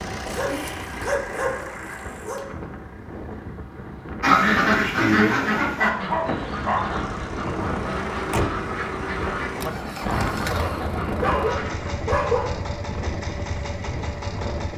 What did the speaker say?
(no speech)